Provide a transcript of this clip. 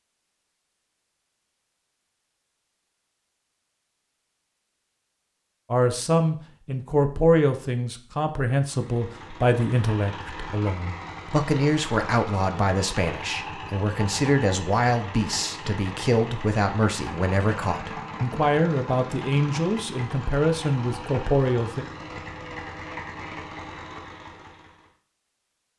Are some incorporeal things comprehensible by the intellect alone? Buccaneers were outlawed by the Spanish and were considered as wild beasts to be killed without mercy whenever caught. Inquire about the angels in comparison with corporeal things.